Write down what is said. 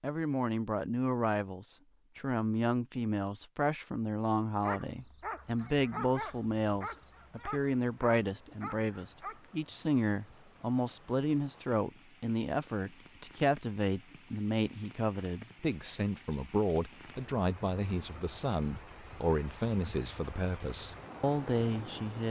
Every morning brought new arrivals, trim young females fresh from their long holiday, and big boastful males appearing their brightest and bravest, each singer almost splitting his throat in the effort to captivate the mate he coveted. Pigs sent from abroad are dried by the heat of the sun, or in furnaces for the purpose. All day she hid